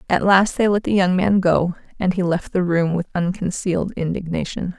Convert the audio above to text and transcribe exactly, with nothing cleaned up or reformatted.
At last they let the young man go, and he left the room with unconcealed indignation.